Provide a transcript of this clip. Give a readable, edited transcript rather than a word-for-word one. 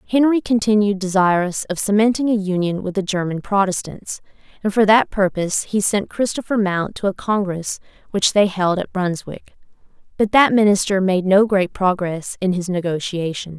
Henry continued desirous of cementing a union with the German Protestants, and for that purpose he sent Christopher Mount to a congress which they held at Brunswick. But that minister made no great progress in his negotiations.